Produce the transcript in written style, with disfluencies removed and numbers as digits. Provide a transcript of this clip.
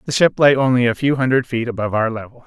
the ship lay only a few hundred feet above our level.